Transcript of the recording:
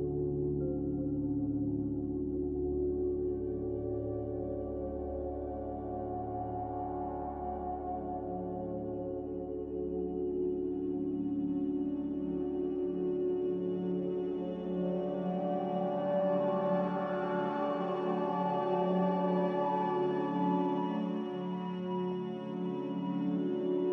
(no speech)